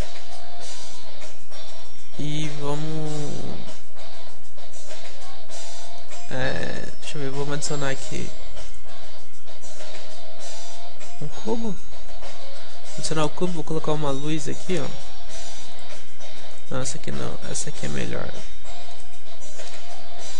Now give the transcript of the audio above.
E vamos... deixa eu ver, vamos adicionar aqui um cubo. Adicionar o cubo, vou colocar uma luz aqui, ó. Não, essa aqui não, essa aqui é melhor.